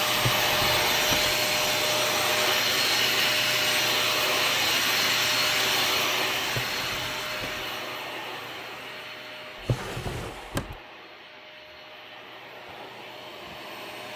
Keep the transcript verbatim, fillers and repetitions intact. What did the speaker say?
(no speech)